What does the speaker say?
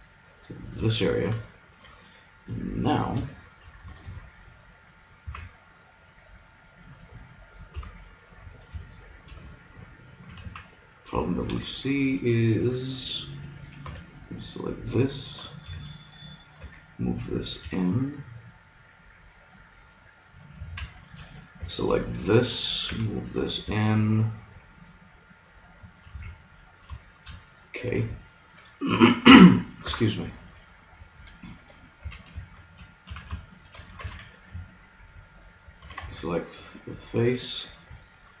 to this area. And now problem that we see is select this, move this in, select this, move this in. Okay. Excuse me. Select the face,